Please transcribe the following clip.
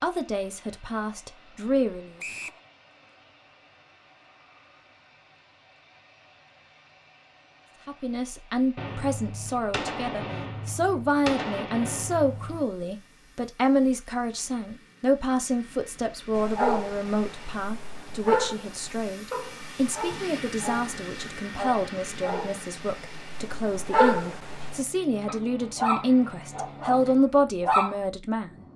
Other days had passed drearily. Happiness and present sorrow together, so violently and so cruelly, but Emily's courage sank. No passing footsteps were audible on the remote path to which she had strayed. In speaking of the disaster which had compelled Mr. and Mrs. Rooke to close the inn, Cecilia had alluded to an inquest held on the body of the murdered man.